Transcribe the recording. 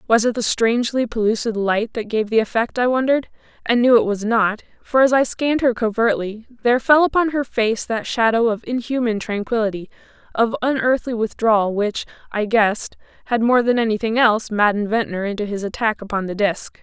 Was it the strangely pellucid light that gave the effect, I wondered? I knew it was not, for as I scanned her covertly, there fell upon her face that shadow of inhuman tranquility, of unearthly withdrawal which, I guessed, had more than anything else maddened Ventnor into his attack upon the disk.